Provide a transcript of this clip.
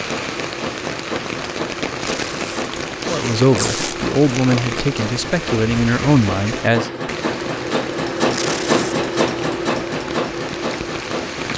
Before it was over, the old woman had taken to speculating in her own mind as